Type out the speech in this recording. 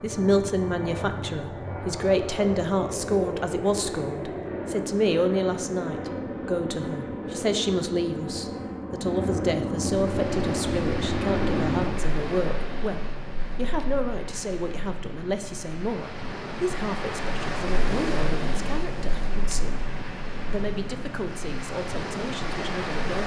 This Milton manufacturer, his great tender heart scorned as it was scorned, said to me only last night, "Go to her. She says she must leave us, that a lover's death has so affected her spirit she can't give her heart to her work." Well, you have no right to say what you have done unless you say more. These half-expressions are not known or against character, you'd see. There may be difficulties or temptations which I don't know